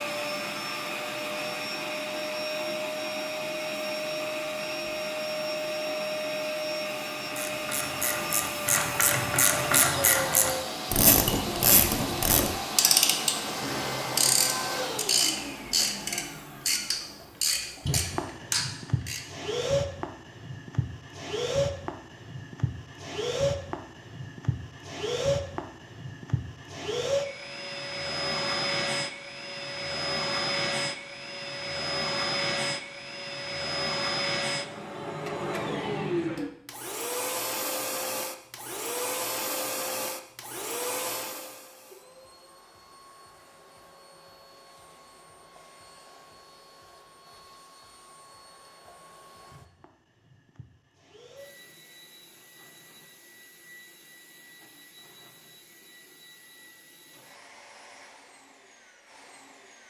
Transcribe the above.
(no speech)